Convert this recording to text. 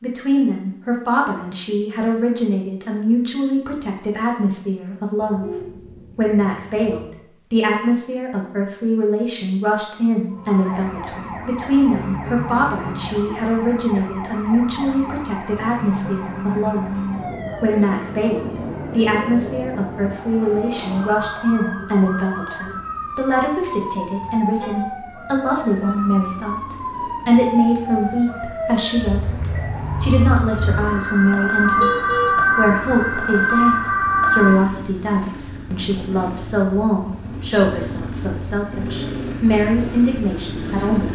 Between them, her father and she had originated a mutually protective atmosphere of love. When that failed, the atmosphere of earthly relation rushed in and enveloped her. Between them, her father and she had originated a mutually protective atmosphere of love. When that failed, the atmosphere of earthly relation rushed in and enveloped her. The letter was dictated and written, a lovely one, Mary thought, and it made her weep as she read it. She did not lift her eyes when Mary entered. Where hope is there, curiosity does, and she had loved so long, show herself so selfish. Mary's indignation had almost